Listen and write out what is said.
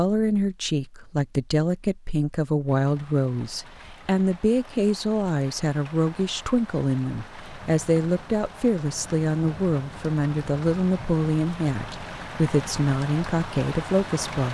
color in her cheek like the delicate pink of a wild rose, and the big hazel eyes had a roguish twinkle in them as they looked out fearlessly on the world from under the little Napoleon hat with its nodding cockade of locust blossom.